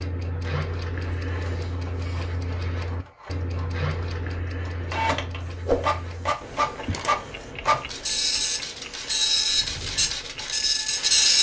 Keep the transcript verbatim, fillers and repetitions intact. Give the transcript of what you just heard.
(no speech)